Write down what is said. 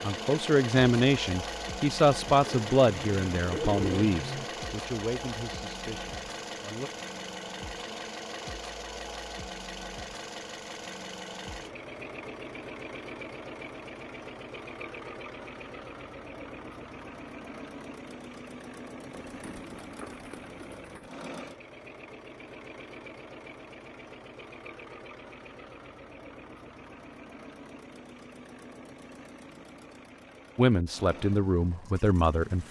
On closer examination, he saw spots of blood here and there upon the leaves, which awakened his suspicion. Women slept in the room with their mother and